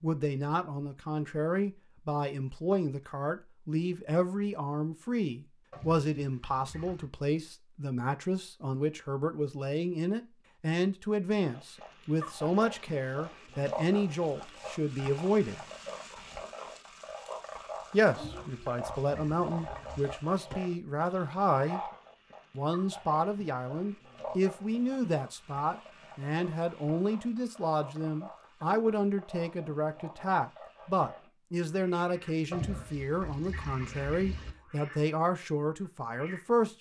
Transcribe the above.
Would they not, on the contrary, by employing the cart, leave every arm free? Was it impossible to place the mattress on which Herbert was laying in it, and to advance with so much care that any jolt should be avoided? Yes, replied Spilett, a mountain which must be rather high, one spot of the island. If we knew that spot, and had only to dislodge them, I would undertake a direct attack. But is there not occasion to fear, on the contrary, that they are sure to fire the first